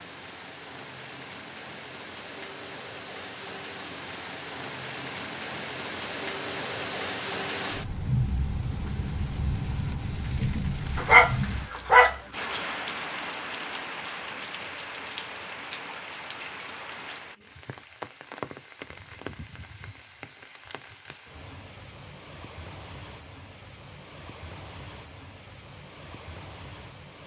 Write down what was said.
(no speech)